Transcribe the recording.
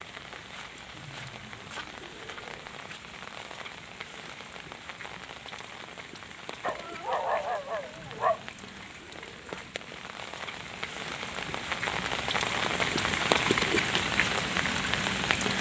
(no speech)